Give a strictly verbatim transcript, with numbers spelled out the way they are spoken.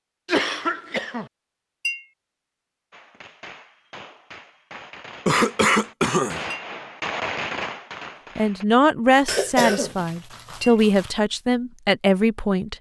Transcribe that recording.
And not rest satisfied till we have touched them at every point.